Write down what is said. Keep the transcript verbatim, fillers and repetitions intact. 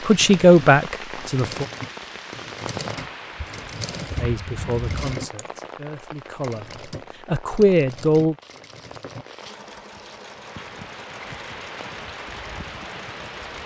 Could she go back to the four days before the concert? Earthly colour. A queer, dull...